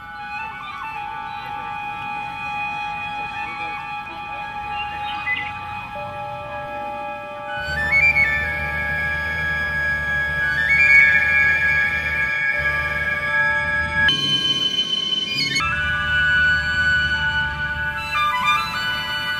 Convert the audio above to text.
(no speech)